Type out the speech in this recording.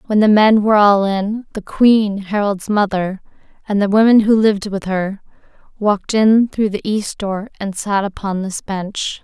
When the men were all in, the queen, Harold's mother, and the women who lived with her, walked in through the east door and sat upon this bench.